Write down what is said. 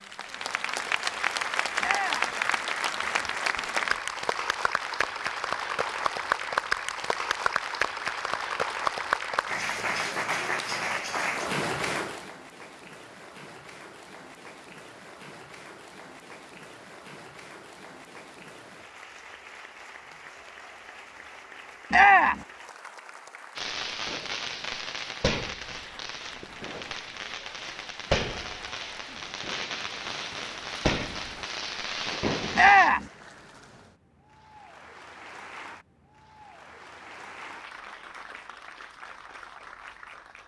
(no speech)